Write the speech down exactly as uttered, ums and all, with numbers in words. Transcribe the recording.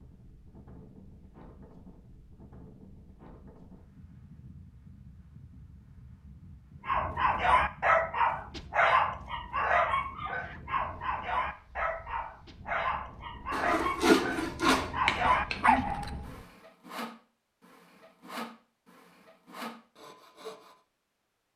(no speech)